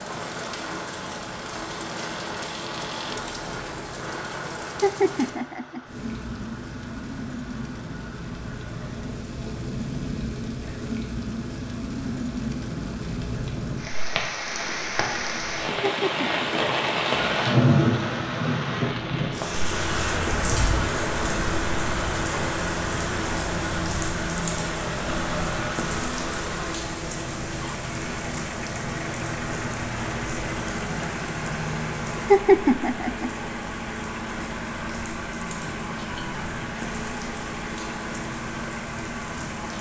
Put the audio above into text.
(no speech)